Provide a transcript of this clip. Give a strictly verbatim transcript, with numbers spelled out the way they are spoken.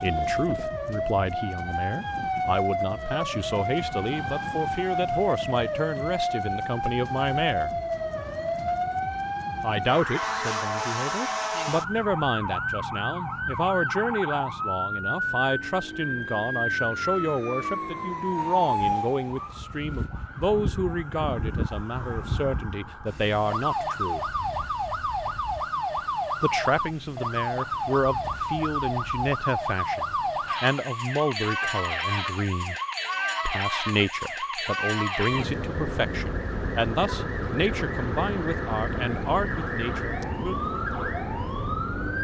"In truth," replied he on the mare, "I would not pass you so hastily, but for fear that horse might turn restive in the company of my mare." "I doubt it," said Don Quixote, "but never mind that just now. If our journey lasts long enough, I trust in God I shall show your worship that you do wrong in going with the stream of those who regard it as a matter of certainty that they are not true." The trappings of the mare were of the field and Gineta fashion, and of mulberry color and green. Past nature, but only brings it to perfection, and thus nature combined with art, and art with nature will